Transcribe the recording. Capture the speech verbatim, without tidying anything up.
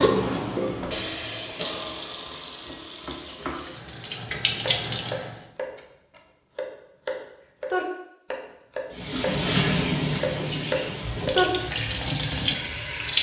Dur. Dur.